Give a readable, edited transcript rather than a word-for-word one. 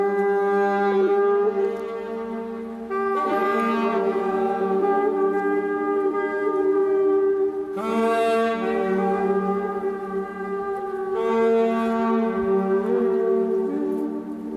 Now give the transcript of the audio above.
(no speech)